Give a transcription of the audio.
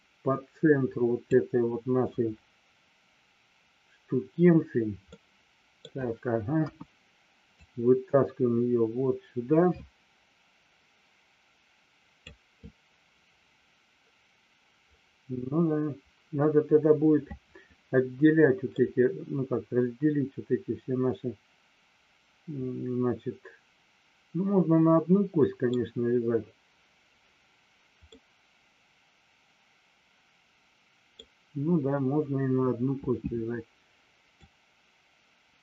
по центру вот этой вот нашей штукенции. Так, ага. Вытаскиваем ее вот сюда. Ну да, надо тогда будет отделять вот эти, ну как, разделить вот эти все наши, значит, ну, можно на одну кость, конечно, вязать. Ну да, можно и на одну кость вязать.